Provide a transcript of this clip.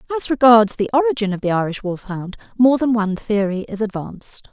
As regards the origin of the Irish wolfhound, more than one theory is advanced.